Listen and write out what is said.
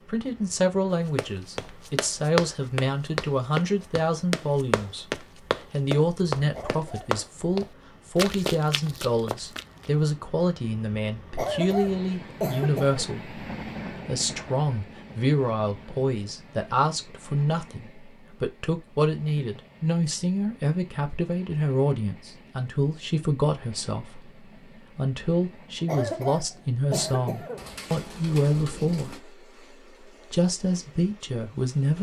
Printed in several languages, its sales have mounted to 100,000 volumes, and the author's net profit is full $40,000. There was a quality in the man peculiarly universal, a strong, virile poise that asked for nothing, but took what it needed. No singer ever captivated her audience until she forgot herself, until she was lost in her song, what you were before. Just as Beecher was never